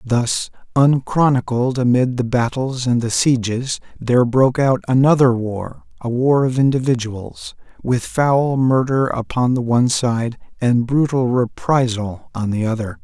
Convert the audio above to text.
Thus, unchronicled amid the battles and the sieges, there broke out another war, a war of individuals, with foul murder upon the one side and brutal reprisal on the other.